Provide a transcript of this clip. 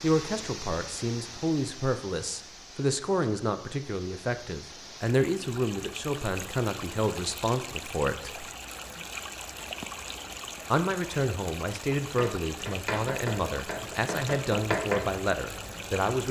The orchestral part seems wholly superfluous, for the scoring is not particularly effective, and there is a rumor that Chopin cannot be held responsible for it. On my return home, I stated verbally to my father and mother, as I had done before by letter, that I would